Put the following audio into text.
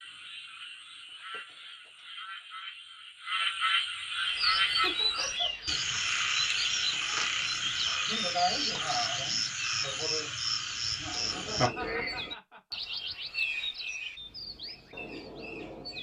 (no speech)